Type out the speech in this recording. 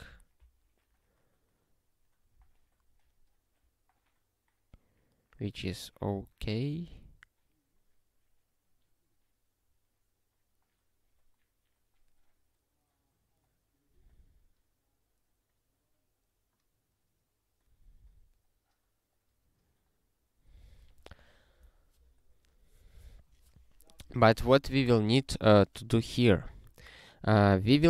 which is okay. But what we will need to do here, we